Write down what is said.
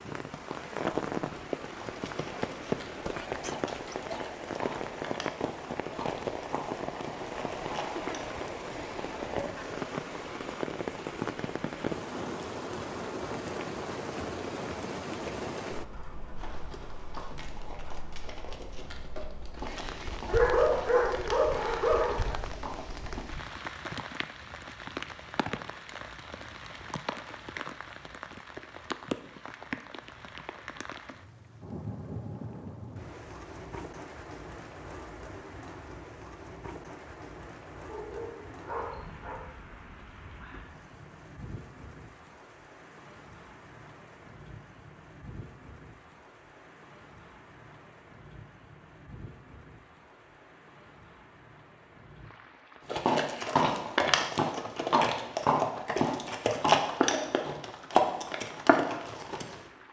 (no speech)